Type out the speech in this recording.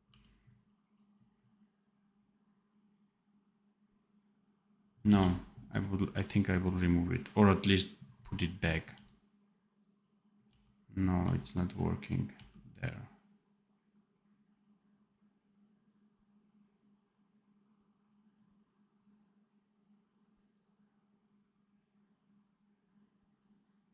No, I think I will remove it, or at least put it back. No, it's not working there.